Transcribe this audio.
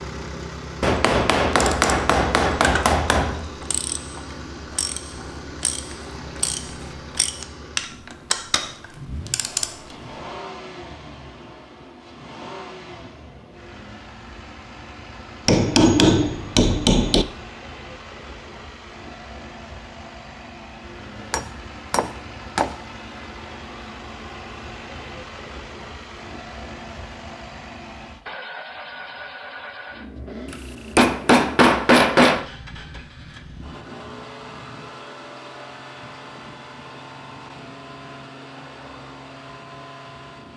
(no speech)